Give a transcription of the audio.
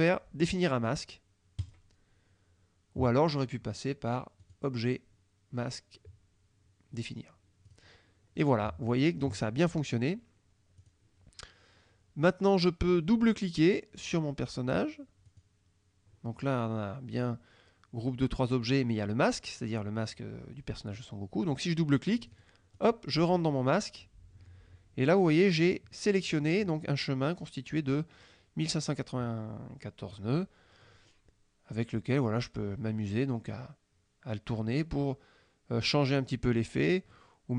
faire définir un masque. Ou alors j'aurais pu passer par objet masque définir. Et voilà, vous voyez que donc ça a bien fonctionné. Maintenant je peux double-cliquer sur mon personnage. Donc là on a bien groupe de 3 objets, mais il y a le masque, c'est-à-dire le masque du personnage de Son Goku. Donc si je double-clique, hop, je rentre dans mon masque. Et là vous voyez j'ai sélectionné donc un chemin constitué de 1594 nœuds, avec lequel voilà, je peux m'amuser donc à le tourner pour changer un petit peu l'effet,